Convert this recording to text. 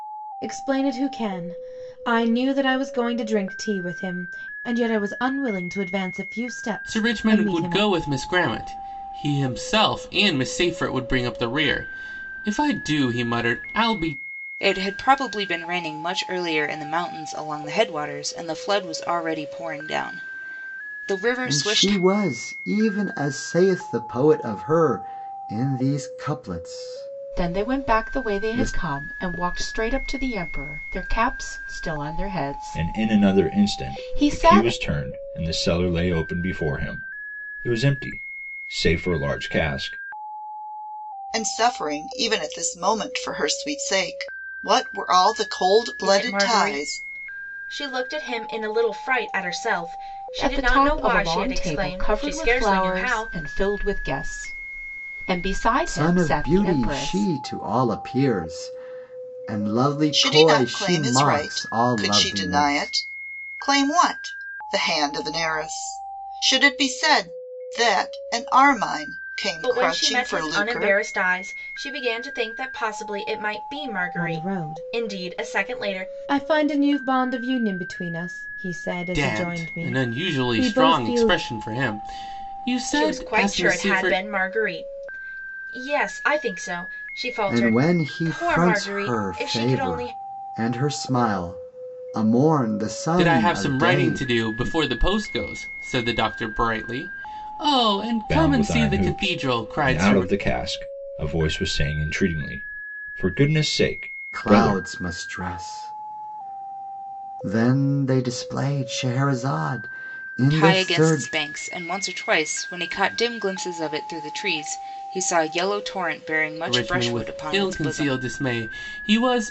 explain it who can. I knew that I was going to drink tea with him, and yet I was unwilling to advance a few steps. Sir Richmond would go with Miss Grammont. He himself and Miss Seyffert would bring up the rear. "If I do," he muttered, "I'll be..." It had probably been raining much earlier in the mountains along the headwaters, and the flood was already pouring down. The river swished... And she was, even as saith the poet of her in these couplets. Then they went back the way they had come, and walked straight up to the Emperor, their caps still on their heads. And in another instant the key was turned, and the cellar lay open before him. It was empty, save for a large cask. And suffering even at this moment for her sweet sake, what were all the cold-blooded ties? She looked at him in a little fright at herself. She did not know why she had exclaimed. She scarcely knew how. And filled with guests. And beside him sat the Empress. She to all appears, and lovely coy she mocks all loveliness. Could she deny it? Claim what? The hand of an heiress. Should it be said that an Armine came but when she met his unembarrassed eyes, she began to think that possibly it might be Marguerite. On the road. Indeed, a second later, "I find a new bond of union between us," he said as he joined me. An unusually strong expression for him. You said... She was quite sure it had been Marguerite. "Yes, I think so," she faltered. And when he fronts her favor and her smile, a morn the sun Did I have some writing to do before the post goes? Said the doctor brightly. "Oh, and come and see the cathedral," cried Sir. Out of the cask a voice was saying entreatingly, "For goodness' sake, clouds must dress." Then they displayed Scheherazade high against its banks, and once or twice, when he caught dim glimpses of it through the trees, he saw a yellow torrent bearing much brushwood upon its bosom. Ill-concealed dismay. He was